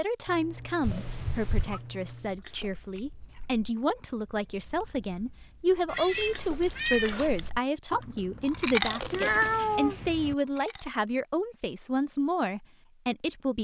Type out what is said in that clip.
"Better times come," her protectress said cheerfully, "and you want to look like yourself again. You have only to whisper the words I have taught you into the basket, and say you would like to have your own face once more, and it will be